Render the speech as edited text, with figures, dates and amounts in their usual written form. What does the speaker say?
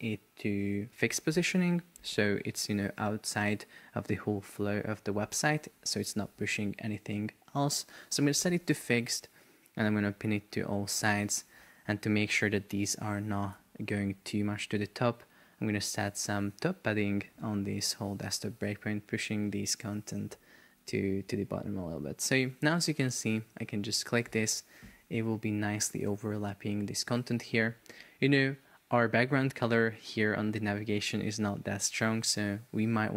it to fixed positioning, so it's, you know, outside of the whole flow of the website, so it's not pushing anything else. So I'm going to set it to fixed, and I'm going to pin it to all sides. And to make sure that these are not going too much to the top, I'm going to set some top padding on this whole desktop breakpoint, pushing this content to the bottom a little bit. So now, as you can see, I can just click this. It will be nicely overlapping this content here. You know, our background color here on the navigation is not that strong, so we might